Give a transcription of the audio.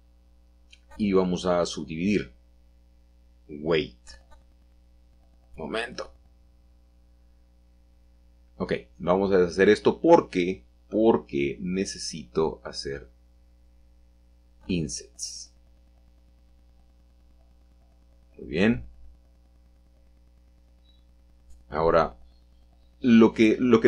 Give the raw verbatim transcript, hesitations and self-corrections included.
y vamos a subdividir. Wait. Momento. Ok, vamos a hacer esto porque, porque necesito hacer insets. Muy bien. Ahora, lo que, lo que